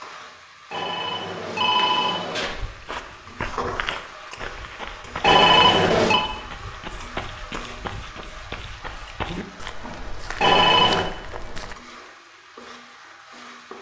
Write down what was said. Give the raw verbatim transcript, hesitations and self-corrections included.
(no speech)